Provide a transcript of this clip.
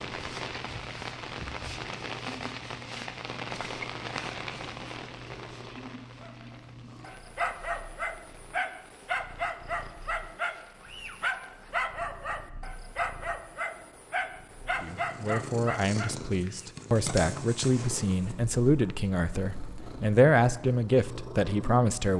Wherefore I am displeased. Horseback, richly beseen, and saluted King Arthur, and there asked him a gift that he promised her